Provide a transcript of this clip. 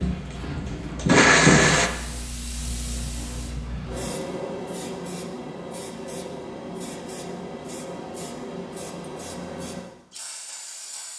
(no speech)